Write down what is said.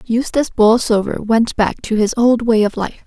Eustace Bolsover went back to his old way of life.